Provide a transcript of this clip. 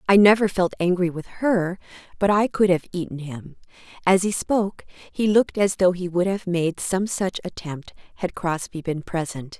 I never felt angry with her, but I could have eaten him. As he spoke, he looked as though he would have made some such attempt had Crosby been present.